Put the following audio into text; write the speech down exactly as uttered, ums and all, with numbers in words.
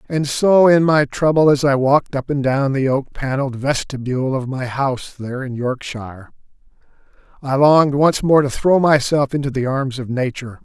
And so in my trouble as I walked up and down the oak-panelled vestibule of my house there in Yorkshire, I longed once more to throw myself into the arms of nature,